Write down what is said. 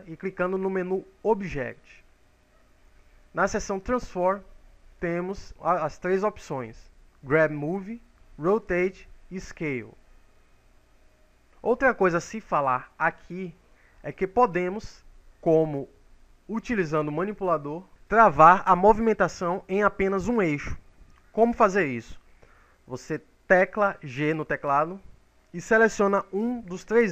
e clicando no menu Object. Na seção Transform, temos as três opções: Grab Move, Rotate e Scale. Outra coisa a se falar aqui é que podemos, como utilizando o manipulador, travar a movimentação em apenas um eixo. Como fazer isso? Você tecla G no teclado e seleciona um dos três